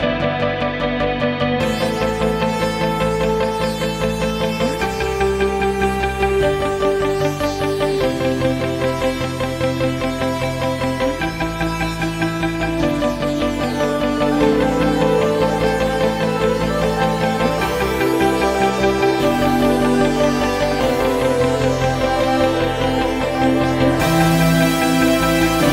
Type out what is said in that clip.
(no speech)